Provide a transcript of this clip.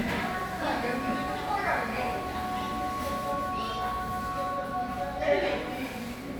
(no speech)